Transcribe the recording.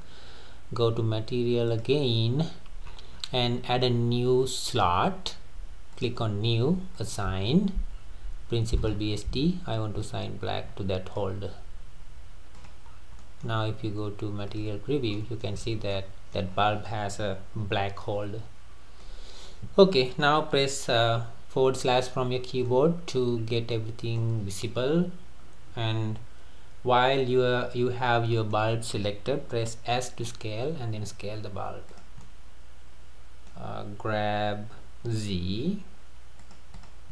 Go to material again and add a new slot. Click on new, assign principal BSD. I want to assign black to that holder. Now if you go to material preview, you can see that that bulb has a black holder. Okay, now press / from your keyboard to get everything visible, and while you have your bulb selected, press S to scale and then scale the bulb. Grab Z